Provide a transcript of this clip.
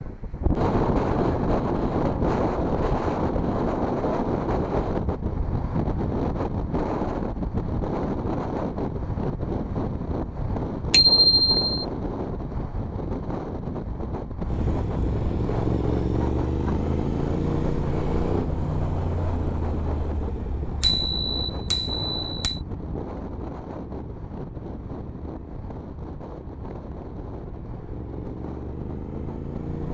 (no speech)